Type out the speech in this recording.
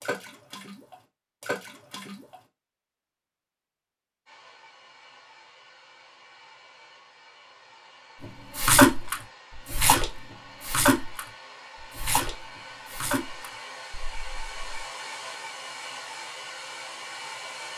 (no speech)